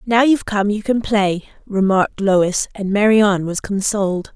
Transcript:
"Now you've come, you can play," remarked Lois, and Marianne was consoled.